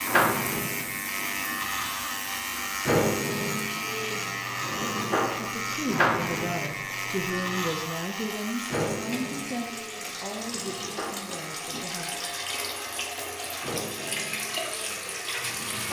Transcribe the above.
During those marathon runs, I understand all the different things that you have.